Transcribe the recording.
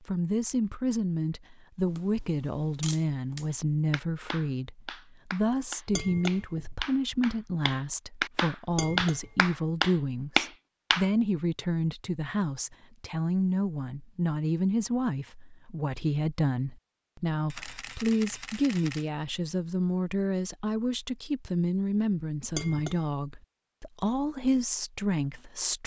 From this imprisonment the wicked old man was never freed. Thus did he meet with punishment at last for all his evil doings. Then he returned to the house, telling no one, not even his wife, what he had done. "Now, please give me the ashes of the mortar, as I wish to keep them in remembrance of my dog." All his strength